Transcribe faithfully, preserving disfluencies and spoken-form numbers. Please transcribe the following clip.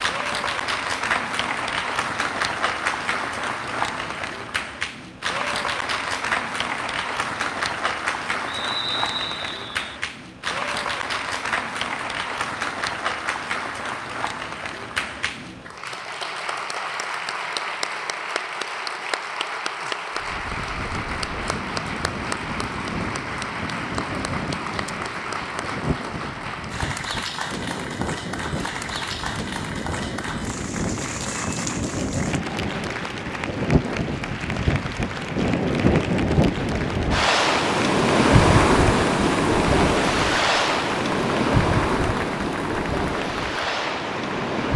(no speech)